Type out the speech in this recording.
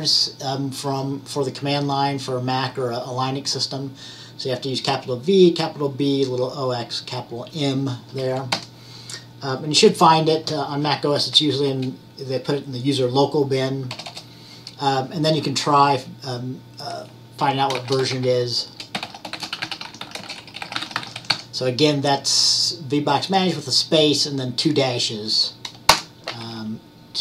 for the command line for a Mac or a Linux system. So you have to use capital V, capital B, little OX, capital M there. And you should find it on Mac OS. It's usually they put it in the user local bin. And then you can try finding out what version it is. So again, that's VBox Manage with a space and then 2 dashes.